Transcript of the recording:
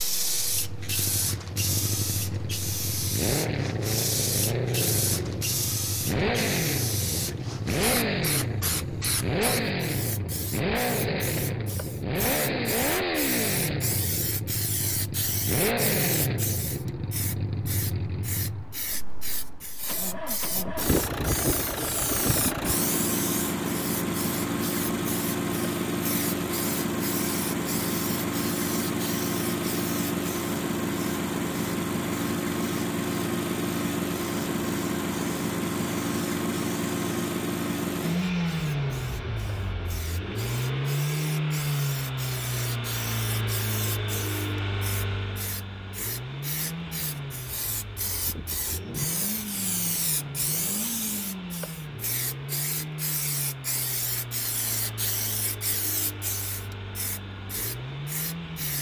(no speech)